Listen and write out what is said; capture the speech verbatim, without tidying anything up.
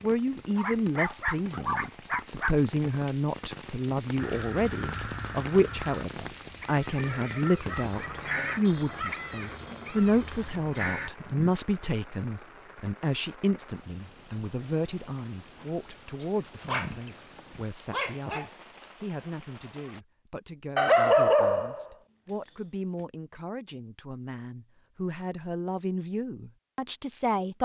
were you even less pleasing, supposing her not to love you already, of which, however, I can have little doubt, you would be safe. The note was held out, and must be taken, and as she instantly, and with averted eyes, walked towards the fireplace, where sat the others, he had nothing to do but to go in good earnest. What could be more encouraging to a man who had her love in view? Much to say,